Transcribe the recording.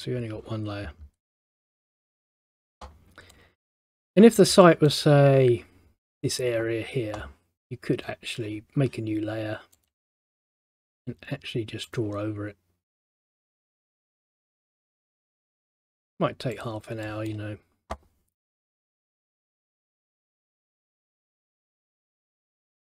So you only got one layer. And if the site was, say, this area here, you could actually make a new layer and actually just draw over it. Might take half an hour, you know.